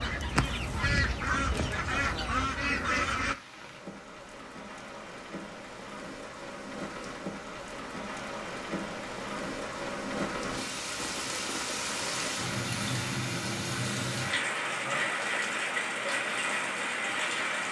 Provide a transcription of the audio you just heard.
(no speech)